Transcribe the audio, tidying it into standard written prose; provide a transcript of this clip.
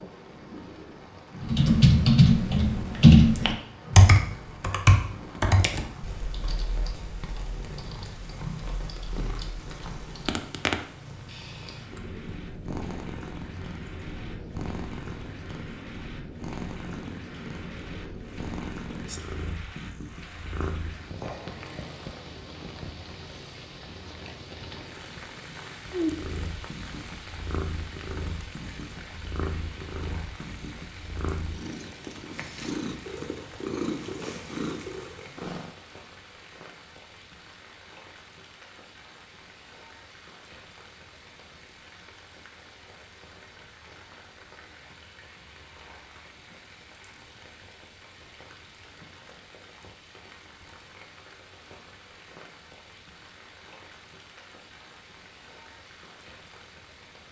(no speech)